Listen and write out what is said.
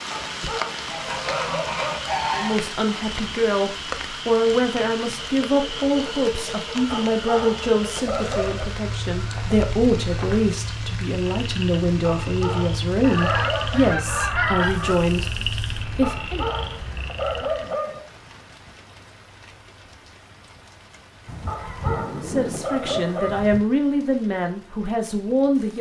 Most unhappy girl, or whether I must give up all hopes of even my brother Joe's sympathy and protection. There ought at least to be a light in the window of Olivia's room. Yes, I rejoined. Satisfaction that I am really the man who has won the